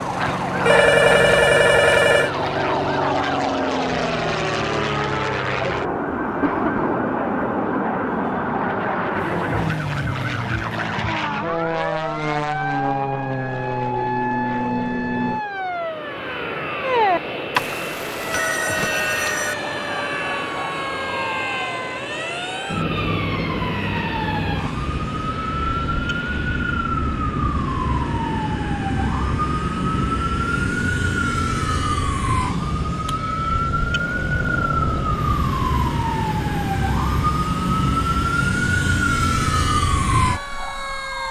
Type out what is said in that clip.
(no speech)